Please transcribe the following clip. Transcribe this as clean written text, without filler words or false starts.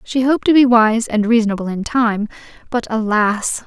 She hoped to be wise and reasonable in time, but alas,